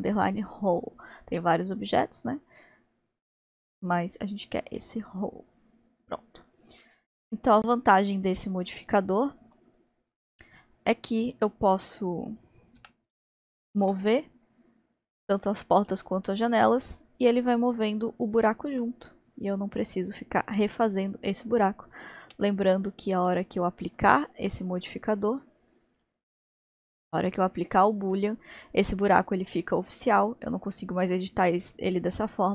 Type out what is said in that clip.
underline role. Tem vários objetos, né? Mas a gente quer esse role. Pronto. Então, a vantagem desse modificador é que eu posso mover tanto as portas quanto as janelas e ele vai movendo o buraco junto. E eu não preciso ficar refazendo esse buraco. Lembrando que a hora que eu aplicar esse modificador, a hora que eu aplicar o boolean, esse buraco ele fica oficial. Eu não consigo mais editar ele dessa forma.